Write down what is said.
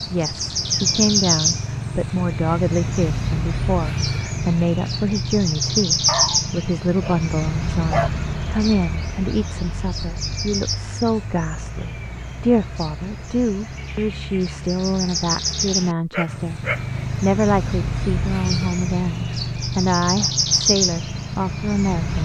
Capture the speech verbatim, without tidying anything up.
Yes, he came down, but more doggedly fierce than before, and made up for his journey too, with his little bundle on his arm. Come in and eat some supper. You look so ghastly. Dear father, do. Here is she still in a back street of Manchester, never likely to see her own home again. And I, sailor, off for America.